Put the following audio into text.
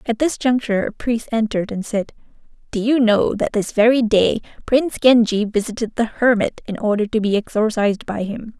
At this juncture, a priest entered and said, "Do you know that this very day Prince Genji visited the hermit in order to be exorcised by him?